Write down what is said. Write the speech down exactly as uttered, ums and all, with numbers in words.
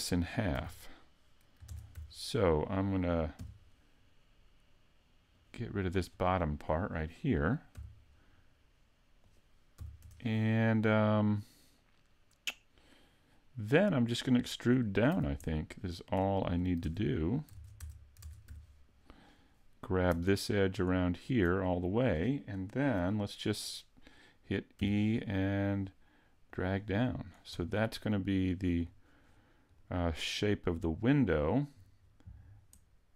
this in half. So I'm going to get rid of this bottom part right here. And um, then I'm just going to extrude down, I think, is all I need to do. Grab this edge around here all the way, and then let's just hit E and drag down. So that's going to be the uh, shape of the window.